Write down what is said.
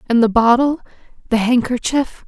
And the bottle, the handkerchief,